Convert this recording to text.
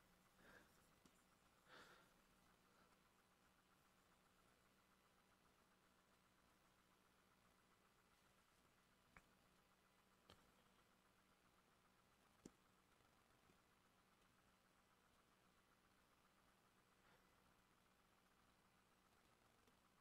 (no speech)